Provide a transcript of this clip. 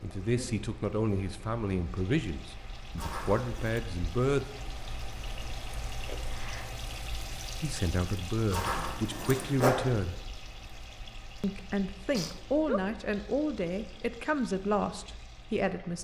Into this he took not only his family and provisions, but quadrupeds and birds. He sent out a bird, which quickly returned. And think, all night and all day, it comes at last, he added mysteriously.